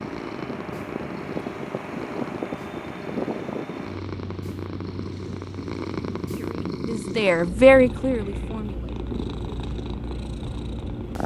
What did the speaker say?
Is there very clearly formulated.